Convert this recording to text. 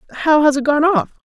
How has it gone off?